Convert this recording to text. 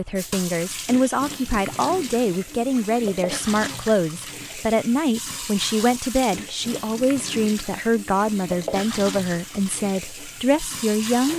with her fingers and was occupied all day with getting ready their smart clothes. But at night, when she went to bed, she always dreamed that her godmother bent over her and said, "Dress your young